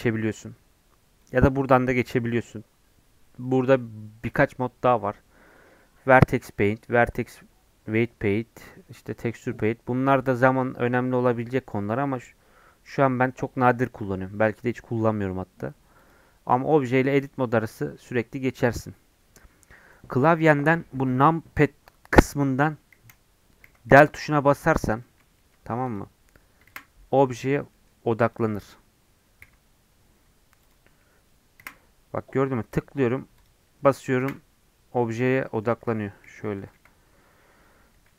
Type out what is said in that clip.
geçebiliyorsun. Ya da buradan da geçebiliyorsun. Burada birkaç mod daha var. Vertex Paint, Vertex Weight Paint, işte Texture Paint. Bunlar da zaman önemli olabilecek konular ama şu an ben çok nadir kullanıyorum. Belki de hiç kullanmıyorum hatta. Ama obje ile edit mod arası sürekli geçersin. Klavyenden bu numpad kısmından del tuşuna basarsan, tamam mı? Objeye odaklanır. Bak gördün mü? Tıklıyorum, basıyorum, objeye odaklanıyor. Şöyle.